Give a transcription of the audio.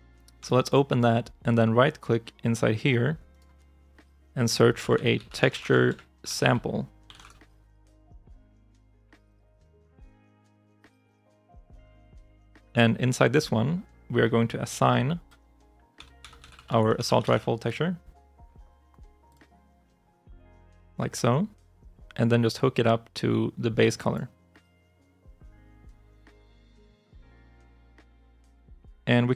So let's open that and then right click inside here and search for a texture sample. And inside this one, we are going to assign our assault rifle texture, like so, and then just hook it up to the base color. And we